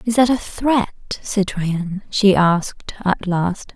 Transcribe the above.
"Is that a threat, citoyen?" she asked at last.